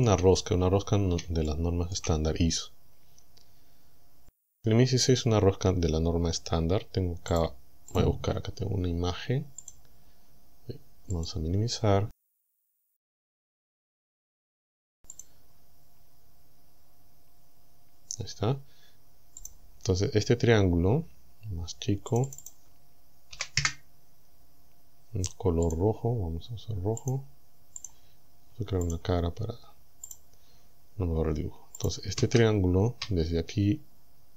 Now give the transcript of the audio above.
una rosca de las normas estándar ISO. El M16 es una rosca de la norma estándar. Tengo acá, voy a buscar, acá tengo una imagen. Vamos a minimizar. Ahí está. Entonces este triángulo más chico, un color rojo, vamos a usar rojo. Voy a crear una cara para no me borrar el dibujo. Entonces este triángulo desde aquí